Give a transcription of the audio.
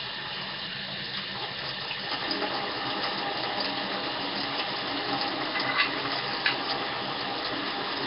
(no speech)